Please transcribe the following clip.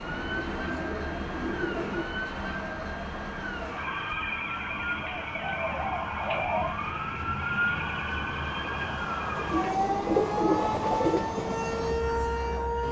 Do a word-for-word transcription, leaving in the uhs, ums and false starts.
(no speech)